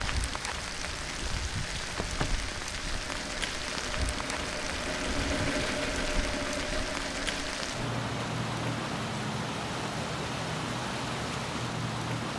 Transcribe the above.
(no speech)